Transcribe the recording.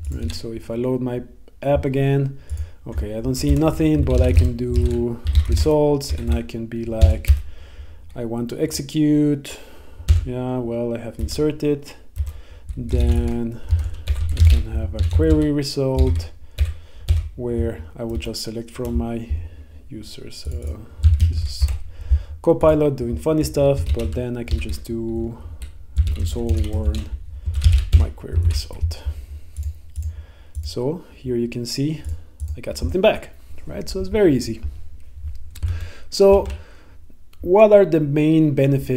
Right, so if I load my app again, okay, I don't see nothing, but I can do results and I can be like, I want to execute. Yeah, well, I have inserted. Then I can have a query result where I will just select from my users. This is Copilot doing funny stuff, but then I can just do console warn my query result. So here you can see I got something back, right? So it's very easy. So what are the main benefits